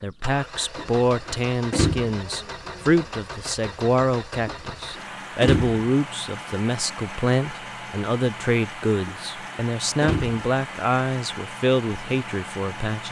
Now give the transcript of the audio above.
Their packs bore tanned skins, fruit of the saguaro cactus, edible roots of the mescal plant, and other trade goods, and their snapping black eyes were filled with hatred for Apache.